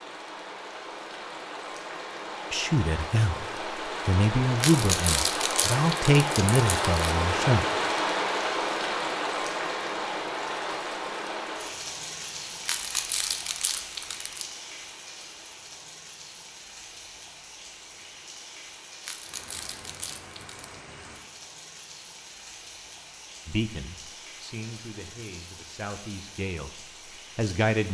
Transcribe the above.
Shoot it down. There may be a ruber in it, but I'll take the middle fellow in the shot. Beacon, seen through the haze of a southeast gale, has guided